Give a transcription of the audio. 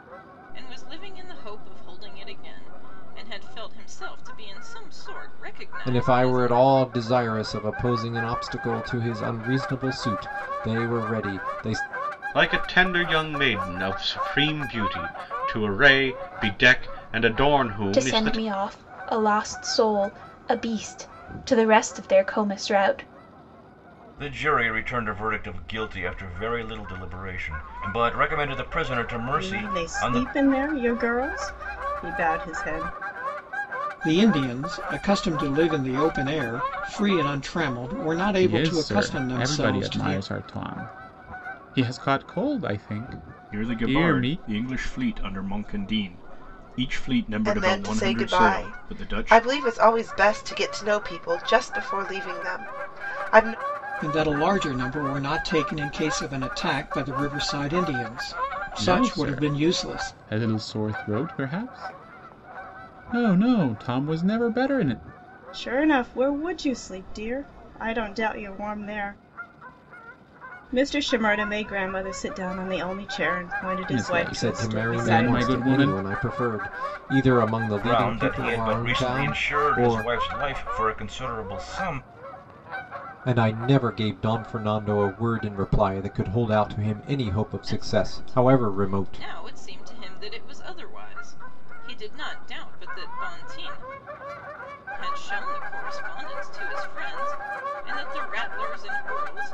and was living in the hope of holding it again, and had felt himself to be in some sort recognized. And if I were at all desirous of opposing an obstacle to his unreasonable suit, they were ready. Like a tender young maiden of supreme beauty, to array, bedeck, and adorn whom to send me off, a lost soul, a beast, to the rest of their comus rout. The jury returned a verdict of guilty after very little deliberation, but recommended the prisoner to mercy. They sleep in there, your girls? He bowed his head. The Indians, accustomed to live in the open air, free and untrammeled, were not able to accustom themselves to Everybody admires our Tom. He has caught cold, I think. Near the Gabard, the English fleet under Monk and Dean. Each fleet numbered about 100 sail, but the Dutch... I believe it's always best to get to know people just before leaving them. And that a larger number were not taken in case of an attack by the Riverside Indians. Such would have been useless. A little sore throat, perhaps? Oh no, Tom was never better in it. Sure enough, where would you sleep, dear? I don't doubt you're warm there. Mr. Shimerda made grandmother sit down on the only chair and pointed his wife to said to marry me, my good woman, when I preferred, either among the leading people in our town, insured his wife's life for a considerable sum. And I never gave Don Fernando a word in reply that could hold out to him any hope of success, however remote. Now it seemed to him that it was otherwise. He did not doubt but that Bonteen had shown the correspondence to his friends, and that the Rattlers and Earls